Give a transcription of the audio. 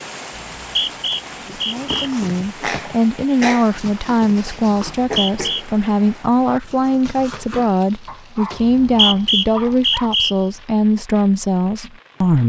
It's nice and warm, and in an hour from the time the squall struck us, from having all our flying kites abroad, we came down to double reefed topsails and the storm sails.